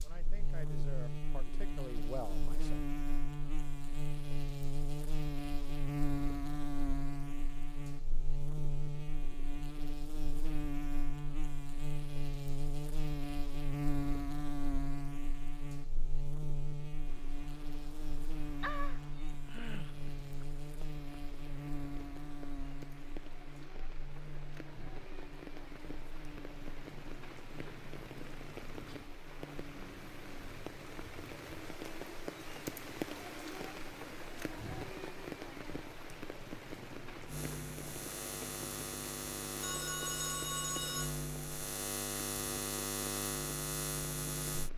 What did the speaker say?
When I think I deserve particularly well myself.